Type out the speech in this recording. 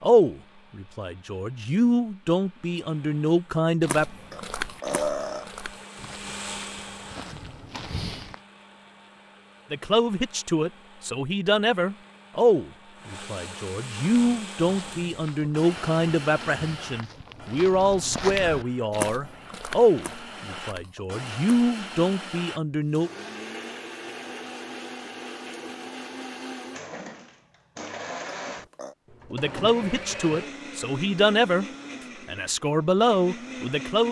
"Oh," replied George, "you don't be under no kind of The clove hitched to it, so he done ever." "Oh," replied George, "you don't be under no kind of apprehension. We're all square, we are." "Oh," replied George, "you don't be under no..." With the clove hitched to it, so he done ever, and a score below, with the clove